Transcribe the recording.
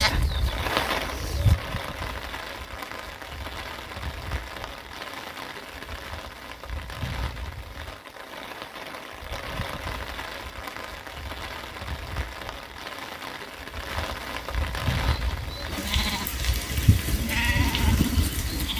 (no speech)